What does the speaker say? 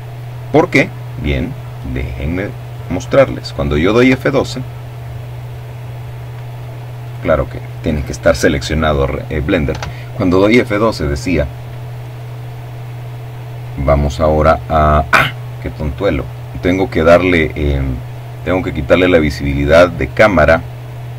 ¿Por qué? Bien, déjenme mostrarles. Cuando yo doy F12, claro que tiene que estar seleccionado Blender. Cuando doy F12 decía, vamos ahora a... ¡Ah! ¡Qué tontuelo! Tengo que darle, tengo que quitarle la visibilidad de cámara